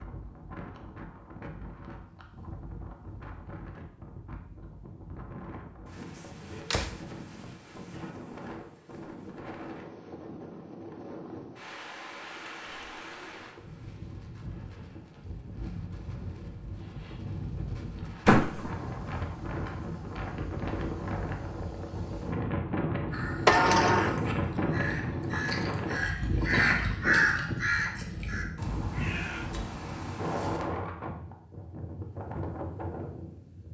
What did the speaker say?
(no speech)